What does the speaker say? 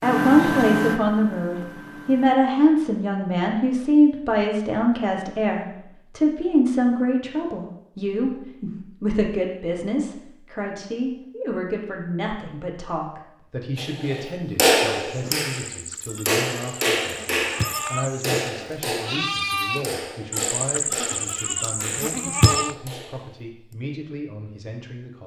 At one place upon the road he met a handsome young man who seemed by his downcast air to be in some great trouble. "You, with a good business?" cried she. "You are good for nothing but talk." That he should be attended by pleasant visitors till the morning after breakfast, and I was making special allusion to the law which required that he should abandon all control of his property immediately on his entering the college.